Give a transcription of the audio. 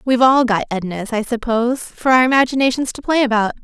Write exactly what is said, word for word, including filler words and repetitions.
We've all got Ednas, I suppose, for our imaginations to play about.